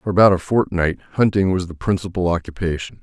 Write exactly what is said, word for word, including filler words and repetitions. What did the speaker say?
For about a fortnight, hunting was the principal occupation.